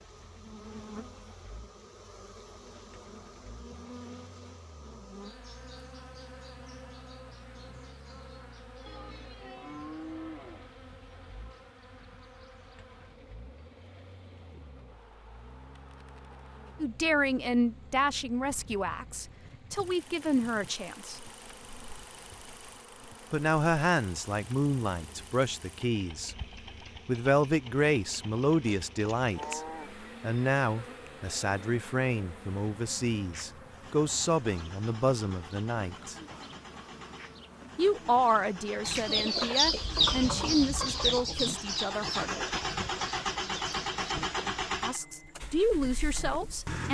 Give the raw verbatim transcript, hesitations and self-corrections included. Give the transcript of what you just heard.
Daring and dashing rescue acts, till we've given her a chance. But now her hands, like moonlight, brush the keys, with velvet grace, melodious delight, and now a sad refrain from overseas goes sobbing on the bosom of the night. You are a dear, said Anthea, and she and Missus Biddle kissed each other heartily. Asks, do you lose yourselves?